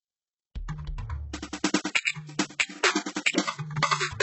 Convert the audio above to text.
(no speech)